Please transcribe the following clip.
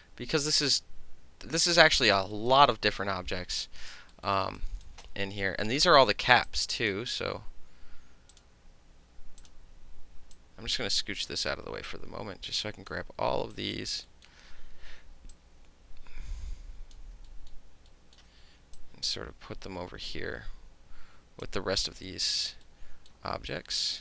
because this is actually a lot of different objects in here, and these are all the caps too. So I'm just going to scooch this out of the way for the moment, just so I can grab all of these and sort of put them over here with the rest of these objects.